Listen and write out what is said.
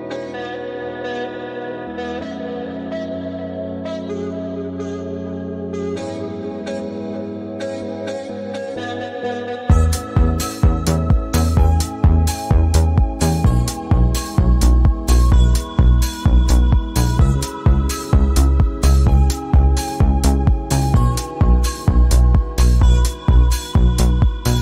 (no speech)